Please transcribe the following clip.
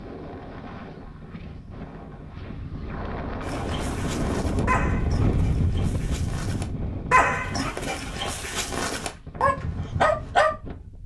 (no speech)